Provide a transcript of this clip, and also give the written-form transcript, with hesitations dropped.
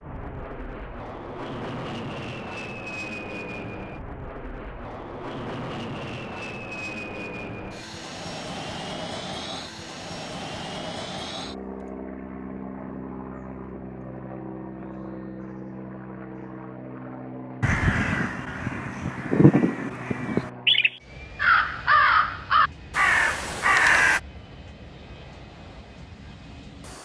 (no speech)